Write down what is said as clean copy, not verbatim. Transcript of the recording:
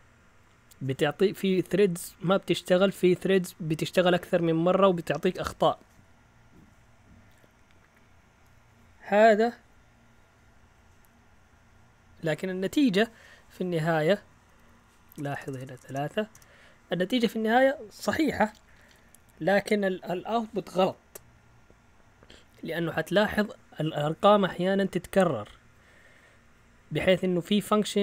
بتعطي في ثريدز ما بتشتغل، في ثريدز بتشتغل اكثر من مرة وبتعطيك اخطاء. هذا لكن النتيجة في النهاية، لاحظ هنا 3، النتيجة في النهاية صحيحة لكن الاوتبوت غلط، لانه حتلاحظ الارقام احيانا تتكرر، بحيث انه في فانكشن